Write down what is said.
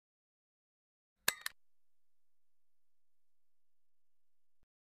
(no speech)